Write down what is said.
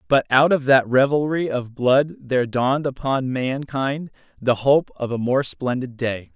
But out of that revelry of blood there dawned upon mankind the hope of a more splendid day.